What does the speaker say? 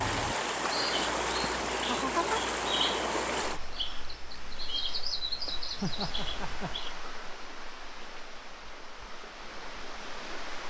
(no speech)